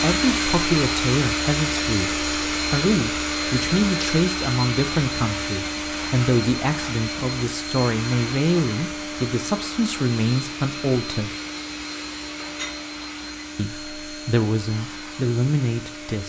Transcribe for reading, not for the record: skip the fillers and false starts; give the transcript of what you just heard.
Every popular tale has its root, a root which may be traced among different countries, and though the accidents of the story may vary, yet the substance remains unaltered. There was an illuminated disc.